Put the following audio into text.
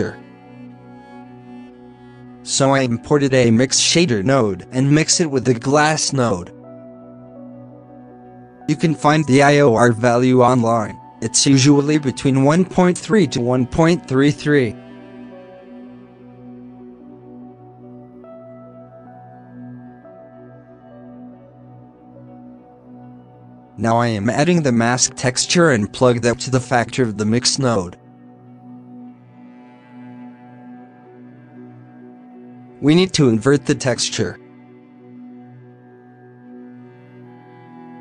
So I imported a mix shader node and mix it with the glass node. You can find the IOR value online. It's usually between 1.3 to 1.33. Now I am adding the mask texture and plug that to the factor of the mix node. We need to invert the texture.